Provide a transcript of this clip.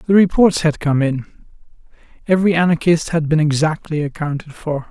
The reports had come in. Every anarchist had been exactly accounted for.